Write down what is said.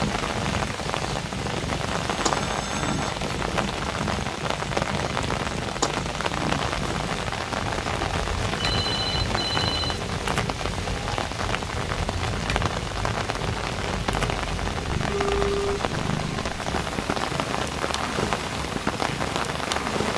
(no speech)